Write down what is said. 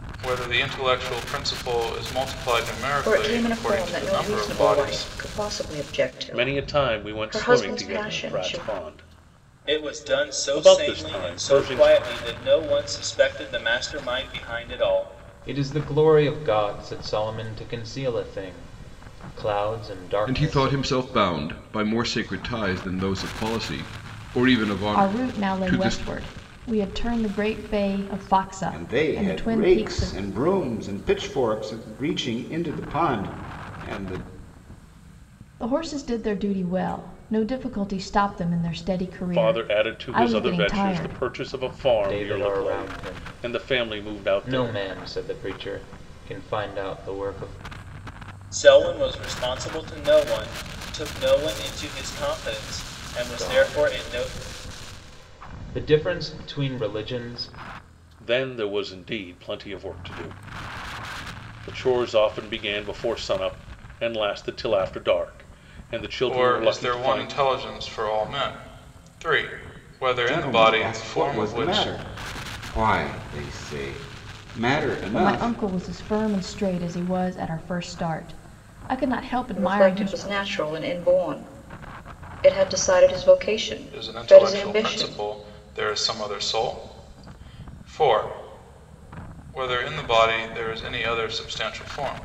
whether the intellectual principle is multiplied numerically, or it came in a form that no reasonable wife could possibly object to. Many a time we went swimming together in Pratt's Pond. It was done so sanely and so quietly that no one suspected the mastermind behind it all. It is the glory of God, said Solomon, to conceal a thing. Clouds and darkness. And he thought himself bound by more sacred ties than those of policy, or even of honor. Our route now lay westward. We had turned the great bay of Faxa, and they had the twin rakes and brooms and pitchforks reaching into the pond, and the horses did their duty well. No difficulty stopped them in their steady career. Father added to his other ventures the purchase of a farm near La Plaine, and the family moved out there. No man, said the preacher, can find out the work of... Selwyn was responsible to no one, took no one into his confidence, and was therefore in no... The difference between religions... Then there was indeed plenty of work to do. The chores often began before sunup, and lasted till after dark. And the children or is there one intelligence for all men? 3. Whether in the body the form of which... Matter. Why, they say, matter enough. My uncle was as firm and straight as he was at our first start. I could not help admiring him. It was natural and inborn. It had decided his vocation, is an intellectual principle. There is some other soul. 4. Whether in the body there is any other substantial form.